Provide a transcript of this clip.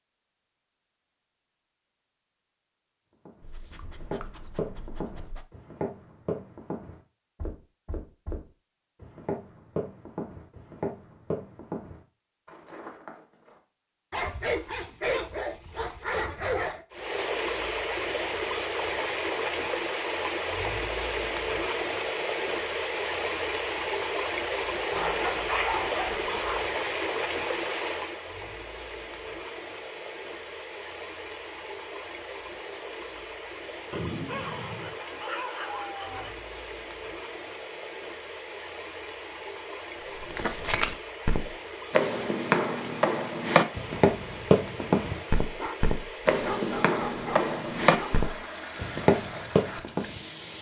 (no speech)